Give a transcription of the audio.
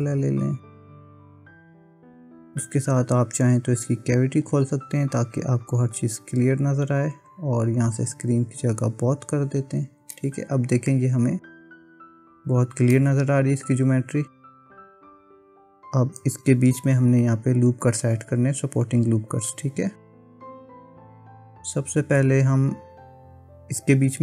ले लें। उसके साथ आप चाहें तो इसकी कैविटी खोल सकते हैं ताकि आपको हर चीज़ क्लियर नज़र आए, और यहाँ से स्क्रीन की जगह बहुत कर देते हैं। ठीक है, अब देखें ये हमें बहुत क्लियर नज़र आ रही है इसकी ज्योमेट्री। अब इसके बीच में हमने यहाँ पे लूप कट्स ऐड करने, सपोर्टिंग लूप कट्स। ठीक है, सबसे पहले हम इसके बीच